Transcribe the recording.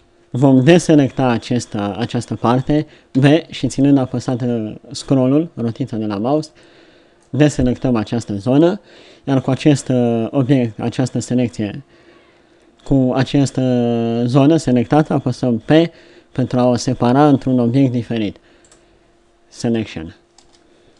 Vom deselecta această parte V și ținând apăsat scrollul, rotița de la mouse, deselectăm această zonă, iar cu acest obiect, această selecție, cu această zonă selectată, apăsăm P pentru a o separa într-un obiect diferit. Selection.